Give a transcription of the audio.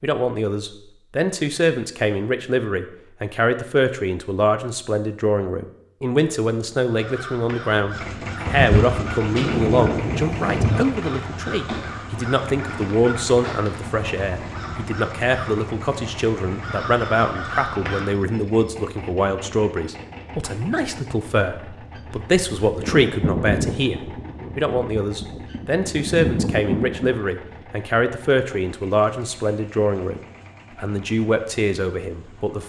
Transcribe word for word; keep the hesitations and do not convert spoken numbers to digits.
We don't want the others." Then two servants came in rich livery and carried the fir tree into a large and splendid drawing room. In winter, when the snow lay glittering on the ground, a hare would often come leaping along and jump right over the little tree. He did not think of the warm sun and of the fresh air. He did not care for the little cottage children that ran about and crackled when they were in the woods looking for wild strawberries. What a nice little fir! But this was what the tree could not bear to hear. We don't want the others. Then two servants came in rich livery and carried the fir tree into a large and splendid drawing room. And the Jew wept tears over him, but the